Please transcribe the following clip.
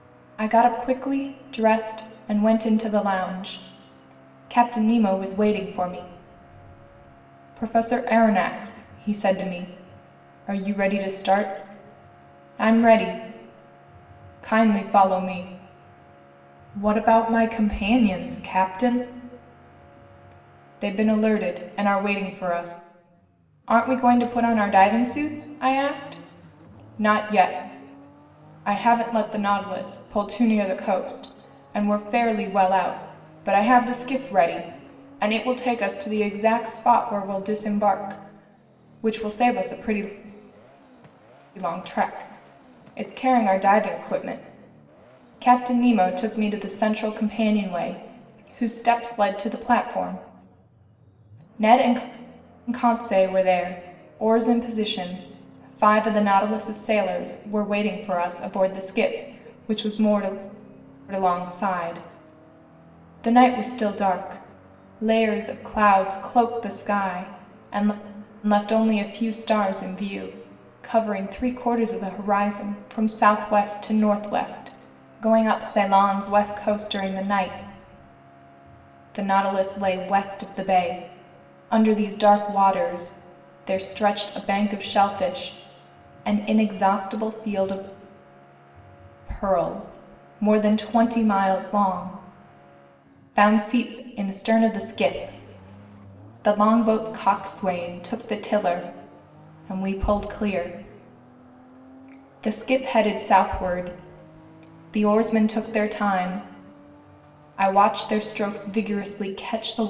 I got up quickly, dressed, and went into the lounge. Captain Nemo was waiting for me. "Professor Aronnax," he said to me, "are you ready to start?" "I'm ready." "Kindly follow me." "What about my companions, Captain?" "They've been alerted and are waiting for us." "Aren't we going to put on our diving suits?" I asked. "Not yet. I haven't let the Nautilus pull too near the coast, and we're fairly well out, but I have the skiff ready, and it will take us to the exact spot where we'll disembark, which will save us a pretty long trek. It's carrying our diving equipment." Captain Nemo took me to the central companionway, whose steps led to the platform. Ned and Conseil were there, oars in position. 5 of the Nautilus's sailors were waiting for us aboard the skiff, which was moored alongside. The night was still dark. Layers of clouds cloaked the sky, and left only a few stars in view, covering 3/4 of the horizon from southwest to northwest, going up Ceylon's west coast during the night. The Nautilus lay west of the bay. Under these dark waters, there stretched a bank of shellfish, an inexhaustible field of pearls, more than 20 miles long. Found seats in the stern of the skiff. The longboat's coxswain took the tiller, and we pulled clear. The skiff headed southward. The oarsmen took their time. I watched their strokes vigorously catch the